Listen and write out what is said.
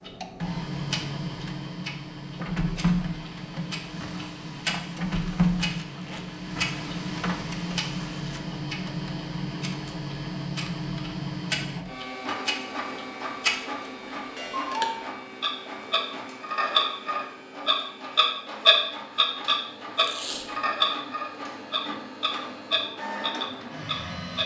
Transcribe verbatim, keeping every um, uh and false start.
(no speech)